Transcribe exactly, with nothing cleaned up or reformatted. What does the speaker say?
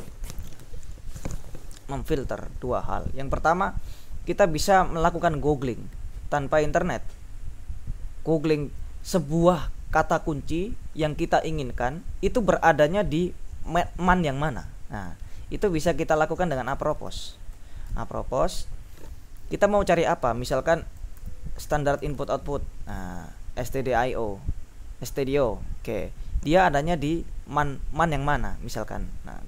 memfilter dua hal. Yang pertama, kita bisa melakukan googling tanpa internet. Googling sebuah kata kunci yang kita inginkan itu beradanya di man yang mana. Nah, itu bisa kita lakukan dengan apropos. Apropos, kita mau cari apa? Misalkan standard input output, nah, stdio, stdio, oke, dia adanya di man man yang mana, misalkan. Nah,